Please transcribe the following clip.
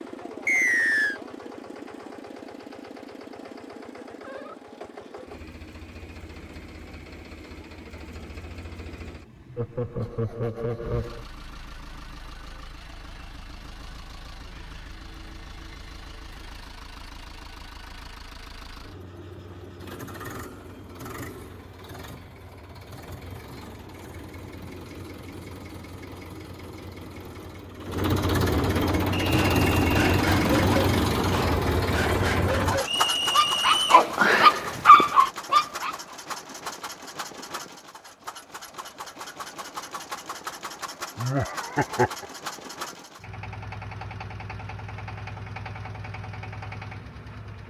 (no speech)